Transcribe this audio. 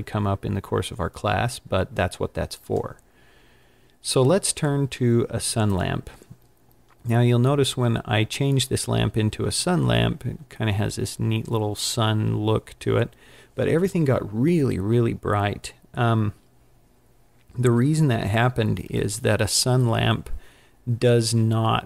come up in the course of our class, but that's what that's for. So let's turn to a sun lamp. Now you'll notice when I change this lamp into a sun lamp, it kind of has this neat little sun look to it, but everything got really, really bright. The reason that happened is that a sun lamp does not